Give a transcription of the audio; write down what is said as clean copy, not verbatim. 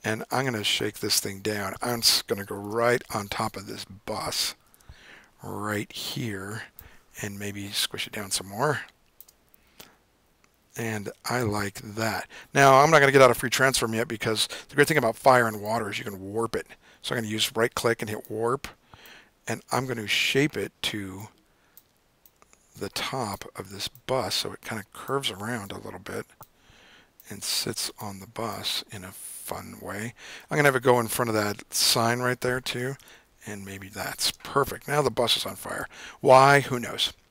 and I'm going to shake this thing down. I'm just going to go right on top of this bus right here and maybe squish it down some more. And I like that. Now, I'm not going to get out of free transform yet because the great thing about fire and water is you can warp it. So I'm going to use right click and hit warp, and I'm going to shape it to the top of this bus so it kind of curves around a little bit and sits on the bus in a fun way. I'm going to have it go in front of that sign right there too, and maybe that's perfect. Now the bus is on fire. Why? Who knows?